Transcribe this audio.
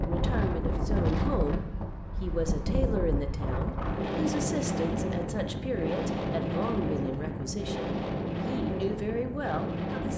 retirement of his own home, he was a tailor in the town, whose assistance at such periods had long been in requisition. He knew very well how the